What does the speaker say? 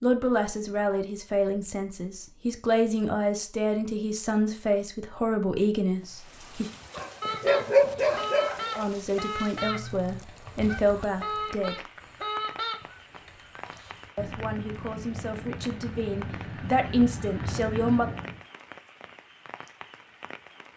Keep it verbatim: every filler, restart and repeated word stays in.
Lord Bellasis rallied his failing senses. His glazing eyes stared into his son's face with horrible eagerness. His arm as though to point elsewhere, and fell back, dead. One who calls himself Richard Devine, that instant shall your mother...